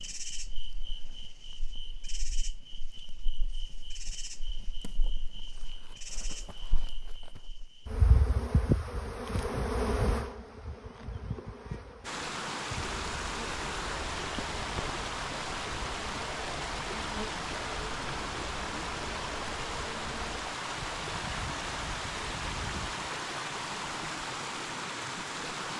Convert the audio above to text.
(no speech)